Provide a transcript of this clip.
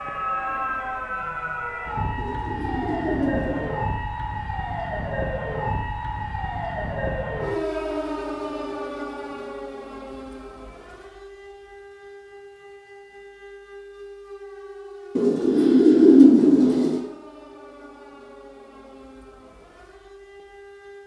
(no speech)